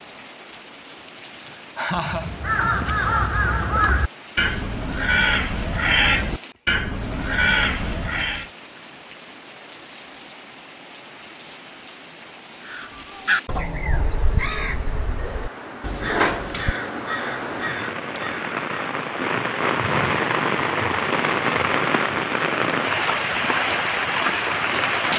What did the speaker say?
(no speech)